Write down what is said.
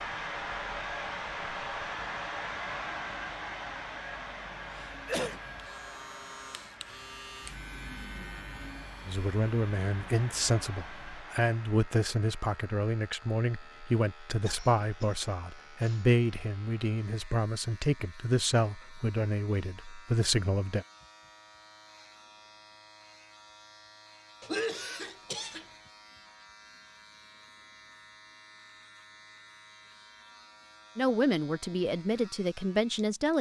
Would render a man insensible, and with this in his pocket early next morning, he went to the spy Barsad, and bade him redeem his promise and take him to the cell where Darnay waited for the signal of death. No women were to be admitted to the convention as delegates.